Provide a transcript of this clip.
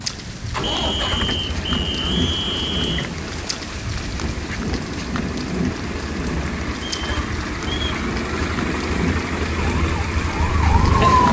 (no speech)